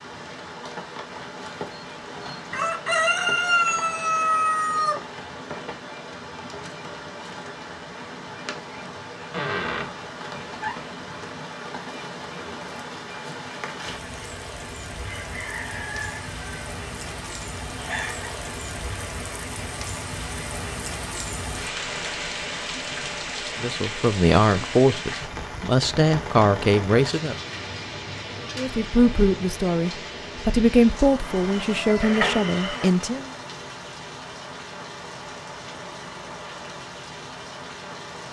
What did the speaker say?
This was from the Armed Forces. My staff car came racing up. Dorothy pooh-poohed the story, but he became thoughtful when she showed him the shovel. Until